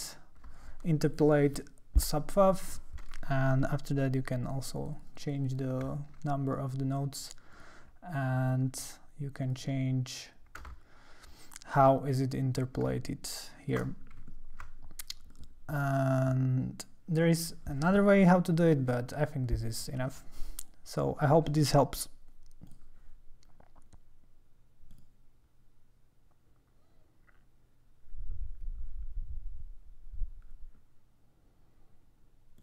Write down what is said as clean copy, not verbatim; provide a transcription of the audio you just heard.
interpolate subfav, and after that you can also change the number of the nodes, and you can change how is it interpolated here. And there is another way how to do it, but I think this is enough. So I hope this helps.